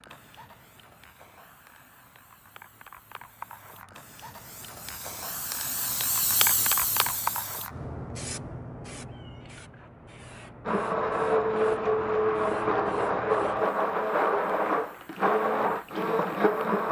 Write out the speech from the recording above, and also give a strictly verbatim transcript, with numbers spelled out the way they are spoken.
(no speech)